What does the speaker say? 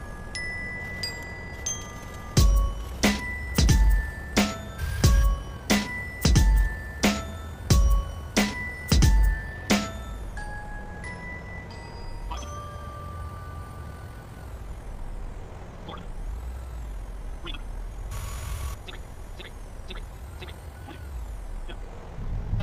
(no speech)